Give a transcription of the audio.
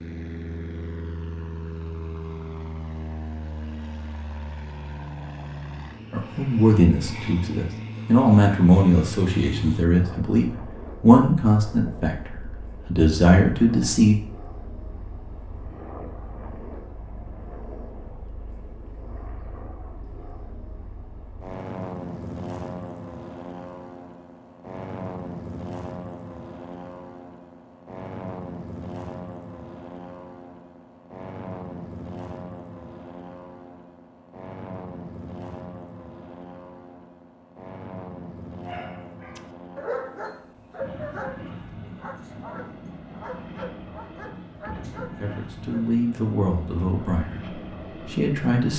Worthiness to exist. In all matrimonial associations there is, I believe, one constant factor, a desire to deceive. Efforts to leave the world a little brighter. She had tried to